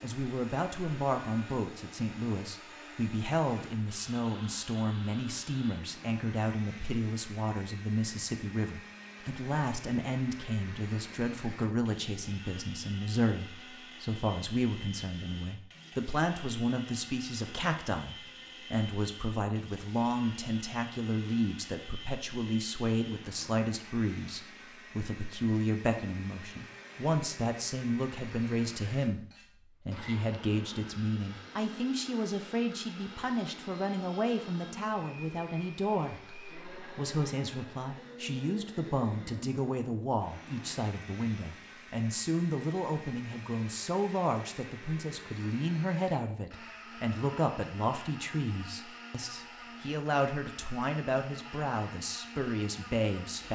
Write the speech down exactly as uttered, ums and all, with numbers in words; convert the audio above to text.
As we were about to embark on boats at Saint Louis, we beheld in the snow and storm many steamers anchored out in the pitiless waters of the Mississippi River. At last an end came to this dreadful guerrilla chasing business in Missouri, so far as we were concerned anyway. The plant was one of the species of cacti, and was provided with long, tentacular leaves that perpetually swayed with the slightest breeze, with a peculiar beckoning motion. Once that same look had been raised to him, and he had gauged its meaning. I think she was afraid she'd be punished for running away from the tower without any door, was Jose's reply. She used the bone to dig away the wall each side of the window, and soon the little opening had grown so large that the princess could lean her head out of it and look up at lofty trees. He allowed her to twine about his brow the spurious bay of